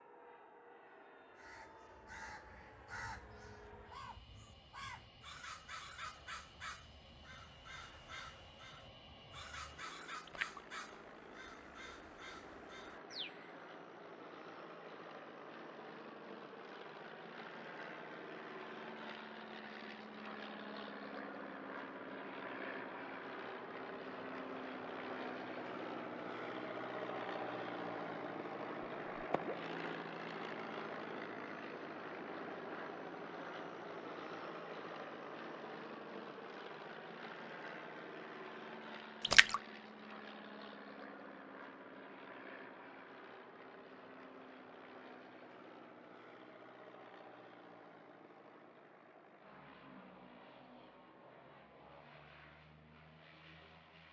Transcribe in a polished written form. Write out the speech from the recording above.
(no speech)